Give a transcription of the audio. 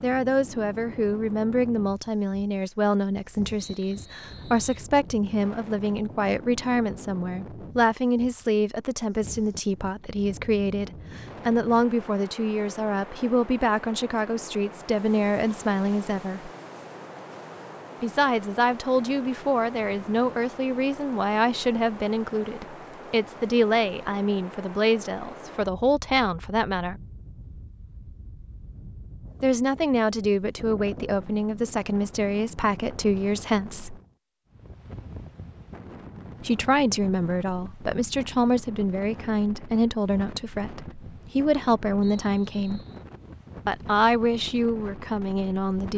There are those, however, who, remembering the multimillionaire's well-known eccentricities, are suspecting him of living in quiet retirement somewhere, laughing in his sleeve at the tempest in the teapot that he has created, and that long before the 2 years are up he will be back on Chicago streets, debonair and smiling as ever. Besides, as I've told you before, there is no earthly reason why I should have been included. It's the delay, I mean, for the Blaisdells, for the whole town, for that matter. There's nothing now to do but to await the opening of the second mysterious packet 2 years hence. She tried to remember it all, but Mr. Chalmers had been very kind and had told her not to fret. He would help her when the time came. But I wish you were coming in on the deal.